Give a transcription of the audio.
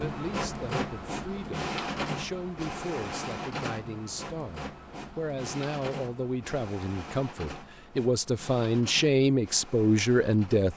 at least the hope of freedom, shone before us like a guiding star. Whereas now, although we traveled in comfort, it was to find shame, exposure, and death